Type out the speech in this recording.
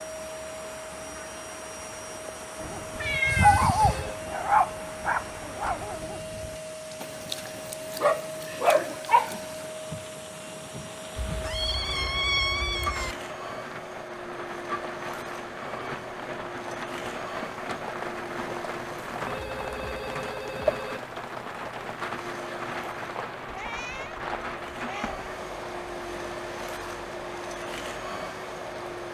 (no speech)